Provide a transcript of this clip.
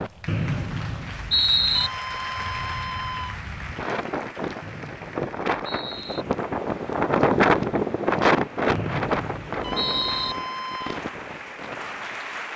(no speech)